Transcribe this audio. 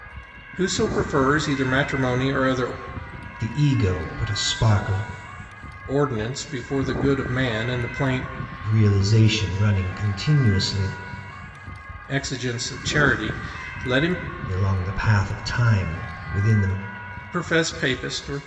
Whoso prefers either matrimony or other the ego but a sparkle ordinance before the good of man and the plain realization running continuously exigence of charity, let him along the path of time within them profess papist or